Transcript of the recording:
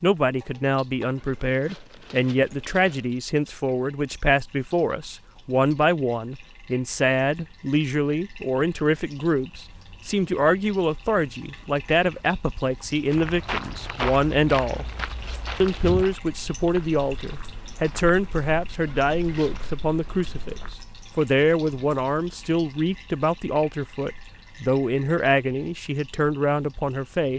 Nobody could now be unprepared, and yet the tragedies henceforward which passed before us, one by one, in sad, leisurely, or in terrific groups, seemed to argue a lethargy like that of apoplexy in the victims, one and all. The pillars which supported the altar had turned perhaps her dying looks upon the crucifix, for there with one arm still wreathed about the altar foot, though in her agony she had turned round upon her face,